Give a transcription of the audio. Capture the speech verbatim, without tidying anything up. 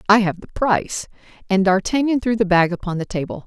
I have the price." And D'Artagnan threw the bag upon the table.